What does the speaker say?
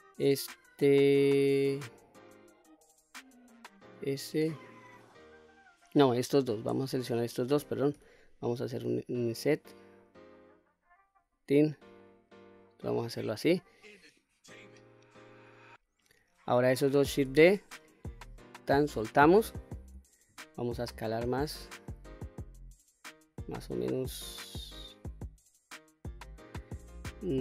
No, estos dos, vamos a seleccionar estos dos, perdón. Vamos a hacer un set. Vamos a hacerlo así. Ahora esos dos Shift D, soltamos. Vamos a escalar más o menos